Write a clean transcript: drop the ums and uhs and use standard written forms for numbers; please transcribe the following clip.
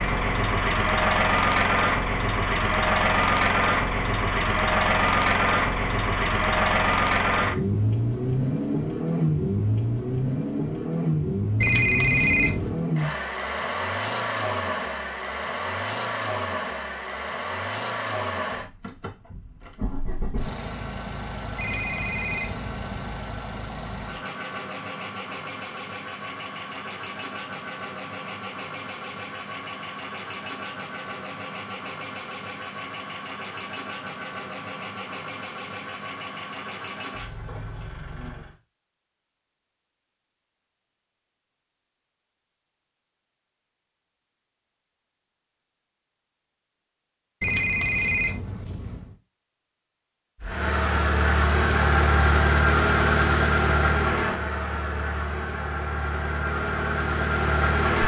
(no speech)